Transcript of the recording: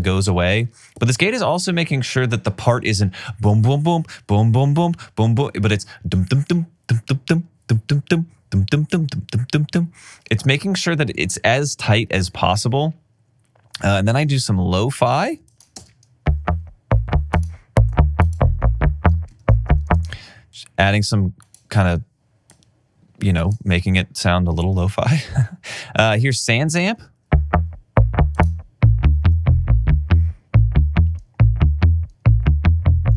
goes away. But this gate is also making sure that the part isn't boom, boom, boom, boom, boom, boom, boom, boom, but it's dum, dum, dum, dum, dum, dum, dum, dum, dum, dum, dum, dum, dum, dum, dum. It's making sure that it's as tight as possible. And then I do some lo-fi. Just adding some kind of, you know, making it sound a little lo-fi. Here's Sans Amp.